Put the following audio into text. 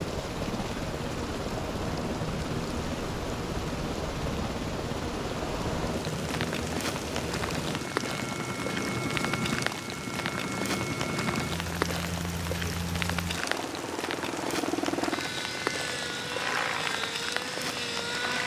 (no speech)